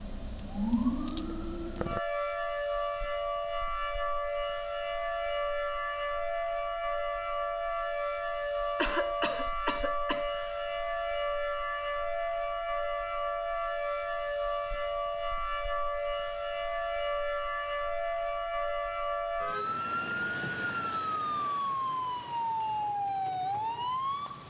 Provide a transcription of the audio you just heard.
(no speech)